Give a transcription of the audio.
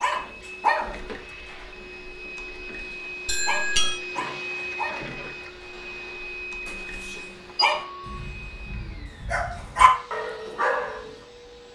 (no speech)